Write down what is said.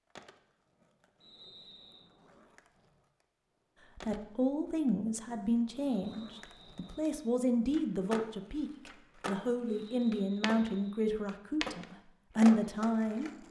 that all things had been changed. The place was indeed the Vulture Peak, the holy Indian mountain Grijrakuta, and the time